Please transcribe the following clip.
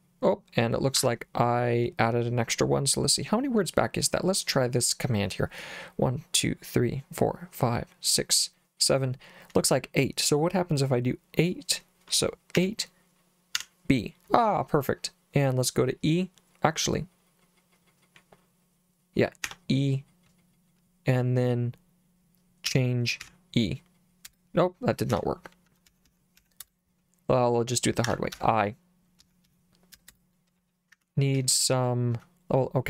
Oh, and it looks like I added an extra one. So let's see, how many words back is that? Let's try this command here. 1, 2, 3, 4, 5, 6, 7. Looks like 8. So what happens if I do 8? So 8B. Ah, perfect. And let's go to E. Actually, yeah, E. And then change E. Nope, that did not work. Well, I'll just do it the hard way. I need some... Oh, okay.